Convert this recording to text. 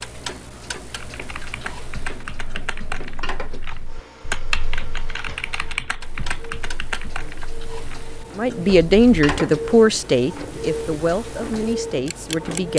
Might be a danger to the poor state if the wealth of many states were to be